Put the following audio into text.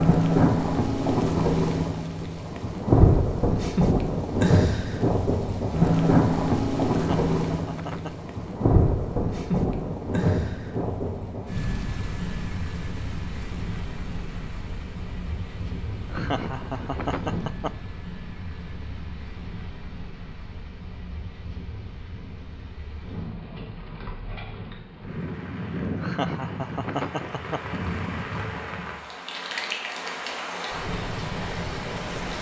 (no speech)